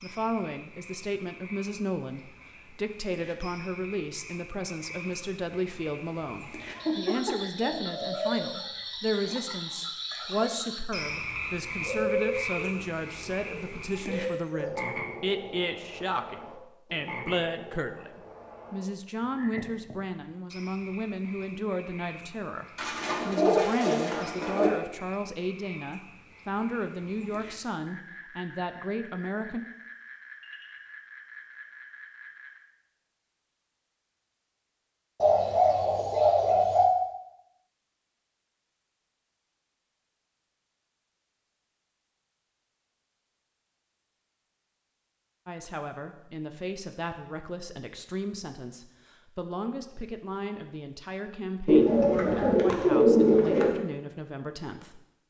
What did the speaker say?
The following is the statement of Mrs. Nolan, dictated upon her release in the presence of Mr. Dudley Field Malone. The answer was definite and final. Their resistance was superb. This conservative Southern judge said of the petition for the writ, "It is shocking and blood-curdling." Mrs. John Winters Brannan was among the women who endured the Night of Terror. Mrs. Brannan was the daughter of Charles A. Dana, founder of the New York Sun and that great American However, in the face of that reckless and extreme sentence, the longest picket line of the entire campaign formed at the White House in the late afternoon of November 10th.